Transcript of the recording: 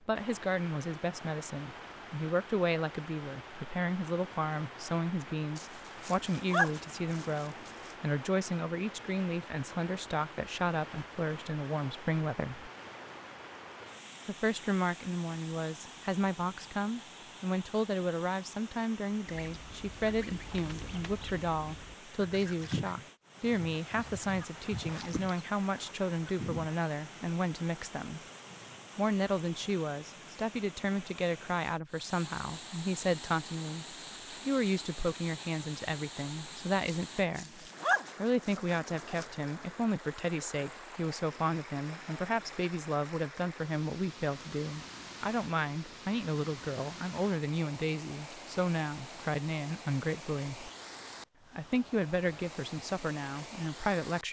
But his garden was his best medicine, and he worked away like a beaver, preparing his little farm, sowing his beans, watching eagerly to see them grow, and rejoicing over each green leaf and slender stalk that shot up and flourished in the warm spring weather. The first remark in the morning was, "Has my box come?" And when told that it would arrive sometime during the day, she fretted and fumed and whipped her doll, till Daisy was shocked. Dear me, half the science of teaching is knowing how much children do for one another, and when to mix them. More nettled than she was, Steffi determined to get a cry out of her somehow, and he said tauntingly, "You are used to poking your hands into everything, so that isn't fair. I really think we ought to have kept him, if only for Teddy's sake. He was so fond of him, and perhaps baby's love would have done for him what we failed to do." "I don't mind. I ain't no little girl. I'm older than you and Daisy. So now," cried Nan ungratefully. "I think you had better give her some supper now, and a private lecture